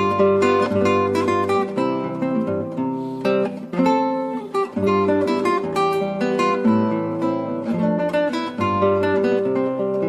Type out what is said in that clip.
(no speech)